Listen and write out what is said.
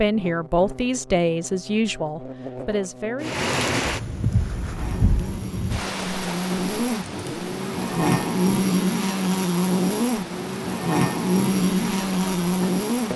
been here both these days as usual, but is very...